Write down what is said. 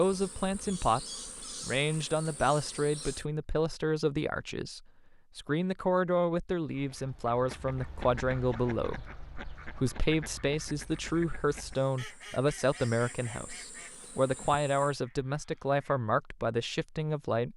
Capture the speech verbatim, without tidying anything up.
Rows of plants in pots, ranged on the balustrade between the pilasters of the arches, screen the corridor with their leaves and flowers from the quadrangle below, whose paved space is the true hearthstone of a South American house, where the quiet hours of domestic life are marked by the shifting of light